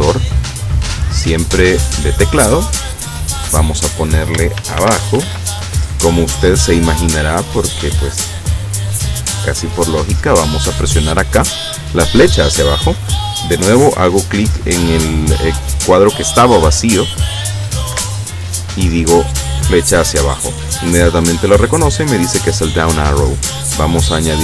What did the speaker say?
siempre de teclado. Vamos a ponerle abajo, como usted se imaginará, porque pues casi por lógica vamos a presionar acá la flecha hacia abajo. De nuevo hago clic en el cuadro que estaba vacío y digo flecha hacia abajo. Inmediatamente lo reconoce y me dice que es el down arrow. Vamos a añadir